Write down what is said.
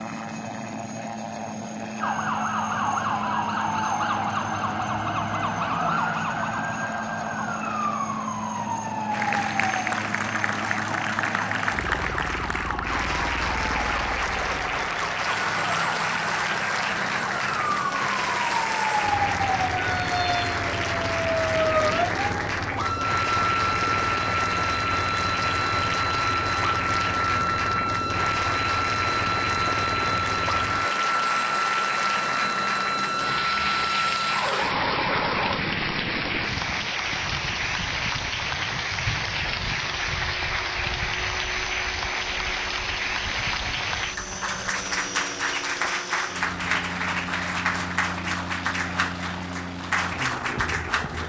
(no speech)